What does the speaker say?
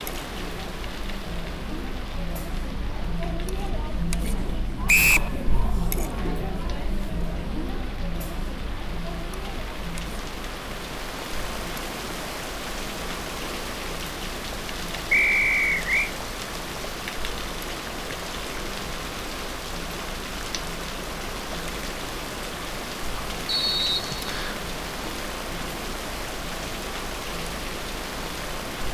(no speech)